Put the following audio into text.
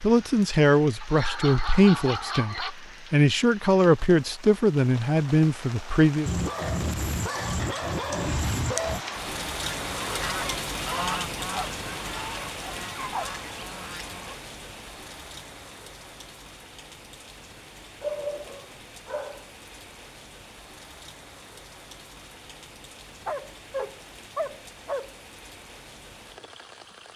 Tillotson's hair was brushed to a painful extent, and his shirt collar appeared stiffer than it had been for the previous.